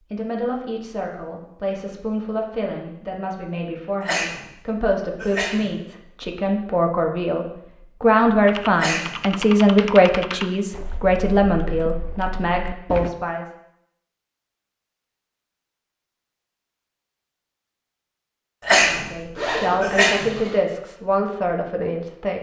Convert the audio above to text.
In the middle of each circle place a spoonful of filling that must be made beforehand, composed of cooked meats (chicken, pork or veal), ground very fine and seasoned with grated cheese, grated lemon peel, nutmeg, allspice. Shell and cut into disks 1/3 of an inch thick.